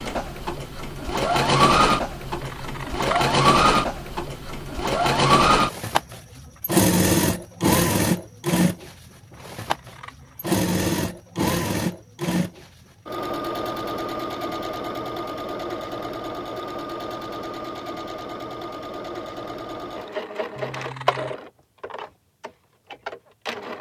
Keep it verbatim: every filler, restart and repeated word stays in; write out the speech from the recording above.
(no speech)